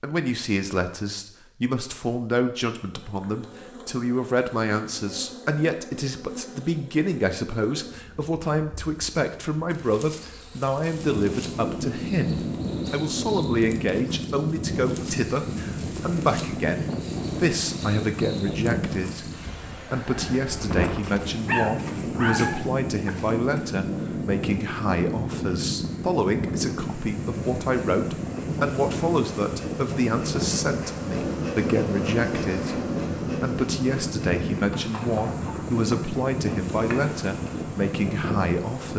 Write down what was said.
and when you see his letters, you must form no judgment upon them till you have read my answers. And yet it is but the beginning, I suppose, of what I am to expect from my brother, now I am delivered up to him. I will solemnly engage only to go thither and back again. This I have again rejected. And but yesterday he mentioned one who has applied to him by letter, making high offers. Following is a copy of what I wrote, and what follows that of the answer sent me, again rejected. And but yesterday he mentioned one who has applied to him by letter, making high offers.